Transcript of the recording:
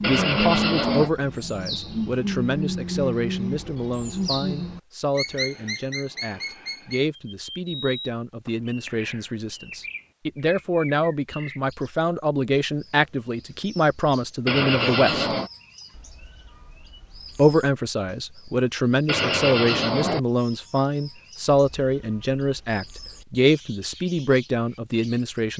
It is impossible to overemphasize what a tremendous acceleration Mr. Malone's fine, solitary, and generous act gave to the speedy breakdown of the administration's resistance. It therefore now becomes my profound obligation actively to keep my promise to the women of the West. Overemphasize what a tremendous acceleration Mr. Malone's fine, solitary, and generous act gave to the speedy breakdown of the administration's